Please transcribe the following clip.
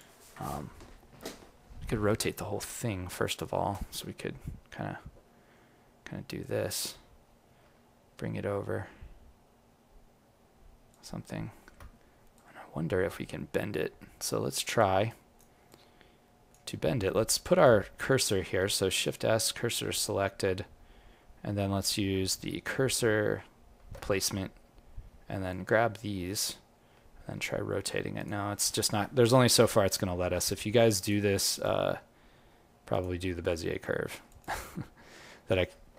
We could rotate the whole thing first of all, so we could kind of do this, bring it over, something. And I wonder if we can bend it. So let's try to bend it. Let's put our cursor here. So Shift S, cursor selected, and then let's use the cursor placement, and then grab these. And try rotating it. Now it's just not, there's only so far it's going to let us. If you guys do this, probably do the Bezier curve that I